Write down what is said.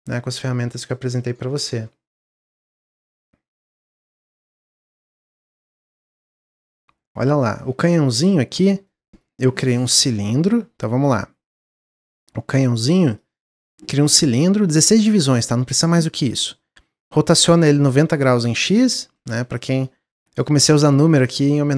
né, com as ferramentas que eu apresentei para você. Olha lá, o canhãozinho aqui, eu criei um cilindro, então vamos lá. O canhãozinho, cria um cilindro, 16 divisões, tá? Não precisa mais do que isso. Rotaciona ele 90 graus em X, né? Para quem... Eu comecei a usar número aqui em homenagem